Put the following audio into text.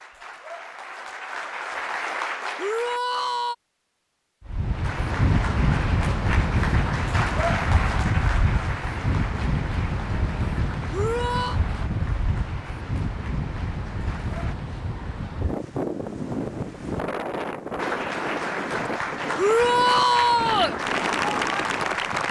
(no speech)